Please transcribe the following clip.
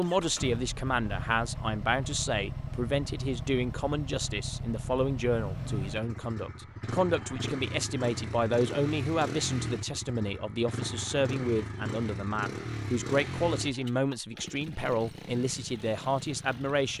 The modesty of this commander has, I am bound to say, prevented his doing common justice in the following journal to his own conduct which can be estimated by those only who have listened to the testimony of the officers serving with and under the man, whose great qualities in moments of extreme peril elicited their heartiest admiration